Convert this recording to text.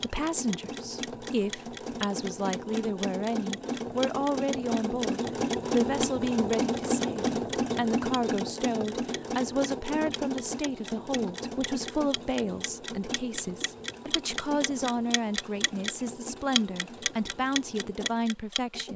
The passengers, if, as was likely, there were any, were already on board, the vessel being ready to sail, and the cargo stowed, as was apparent from the state of the hold, which was full of bales and cases. That which causes honour and greatness is the splendour and bounty of the divine perfection,